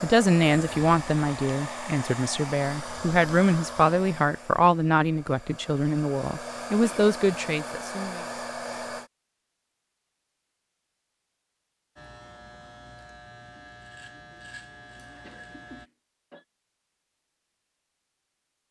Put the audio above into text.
"A dozen Nans if you want them, my dear," answered Mr. Bear, who had room in his fatherly heart for all the naughty, neglected children in the world. It was those good traits that soon made...